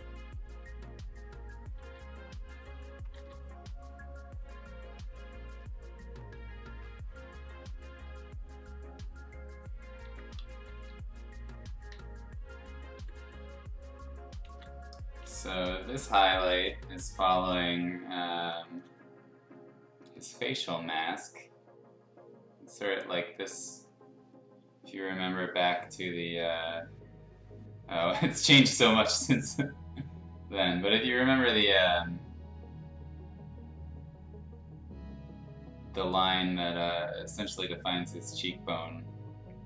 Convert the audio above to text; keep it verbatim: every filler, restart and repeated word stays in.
So this highlight is following um, his facial mask. Sort of like this, if you remember back to the, uh, oh, it's changed so much since then, but if you remember the, um, the line that uh, essentially defines his cheekbone